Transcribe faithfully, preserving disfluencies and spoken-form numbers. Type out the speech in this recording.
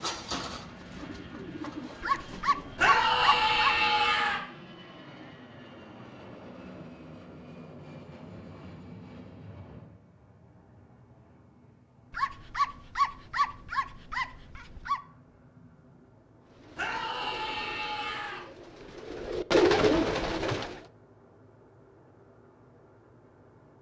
(no speech)